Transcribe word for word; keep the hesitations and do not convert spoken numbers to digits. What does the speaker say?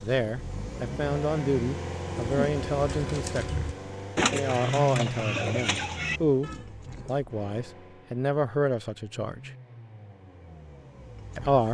There, I found on duty a very intelligent inspector. They are all intelligent men, who, likewise, had never heard of such a charge. They are,